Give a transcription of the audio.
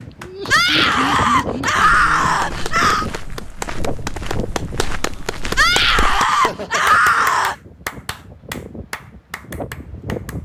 (no speech)